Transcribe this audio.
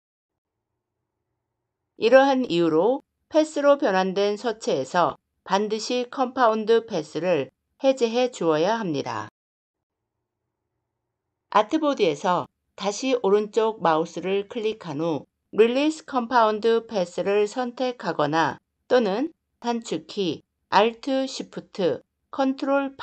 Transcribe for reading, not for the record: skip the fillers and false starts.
이러한 이유로 패스로 변환된 서체에서 반드시 컴파운드 패스를 해제해 주어야 합니다. 아트보드에서 다시 오른쪽 마우스를 클릭한 후 Release Compound Pass를 선택하거나 또는 단축키 Alt, Shift, Ctrl